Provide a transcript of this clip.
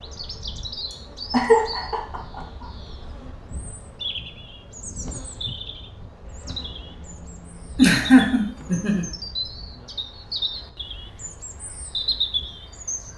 (no speech)